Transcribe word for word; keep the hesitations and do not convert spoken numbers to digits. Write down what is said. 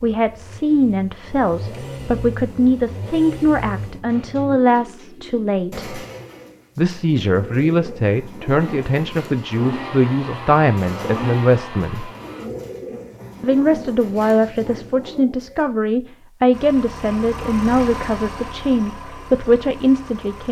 We had seen and felt, but we could neither think nor act until, alas, too late. This seizure of real estate turned the attention of the Jews to the use of diamonds as an investment. Having rested a while after this fortunate discovery, I again descended and now recovered the chain, with which I instantly came